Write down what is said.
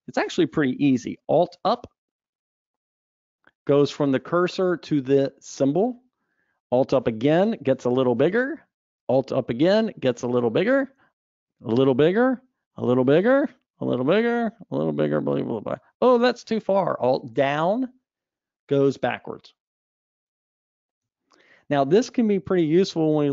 It's actually pretty easy. Alt up goes from the cursor to the symbol. Alt up again gets a little bigger. Alt up again gets a little bigger, a little bigger, a little bigger, a little bigger, a little bigger, blah, blah, blah. Oh, that's too far. Alt down goes backwards. Now, this can be pretty useful when we